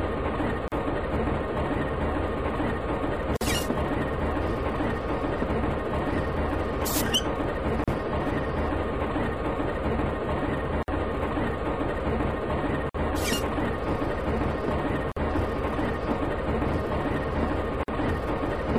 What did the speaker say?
(no speech)